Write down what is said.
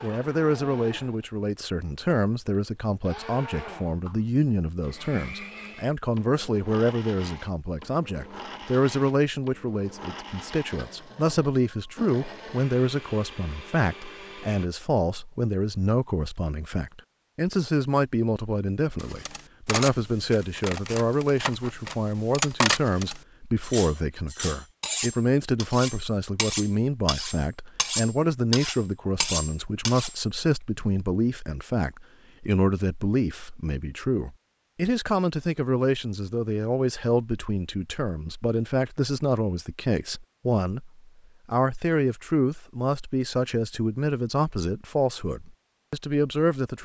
Wherever there is a relation which relates certain terms, there is a complex object formed of the union of those terms. And conversely, wherever there is a complex object, there is a relation which relates its constituents. Thus a belief is true when there is a corresponding fact, and is false when there is no corresponding fact. Instances might be multiplied indefinitely, but enough has been said to show that there are relations which require more than two terms before they can occur. It remains to define precisely what we mean by fact, and what is the nature of the correspondence which must subsist between belief and fact, in order that belief may be true. It is common to think of relations as though they are always held between two terms, but in fact this is not always the case. 1. Our theory of truth must be such as to admit of its opposite, falsehood. It is to be observed that the